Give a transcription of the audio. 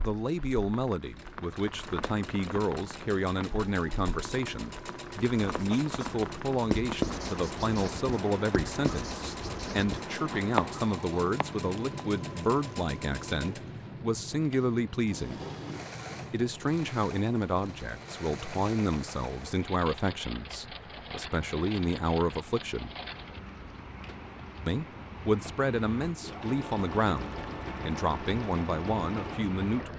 The labial melody with which the Typee girls carry on an ordinary conversation, giving a musical prolongation to the final syllable of every sentence, and chirping out some of the words with a liquid bird-like accent, was singularly pleasing. It is strange how inanimate objects will twine themselves into our affections, especially in the hour of affliction. Would spread an immense leaf on the ground, and dropping one by one a few minute